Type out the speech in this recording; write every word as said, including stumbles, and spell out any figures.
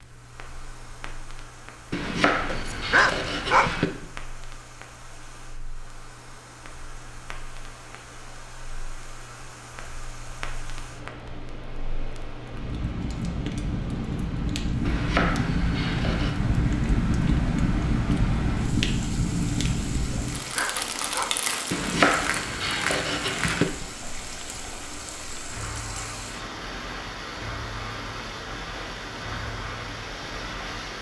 (no speech)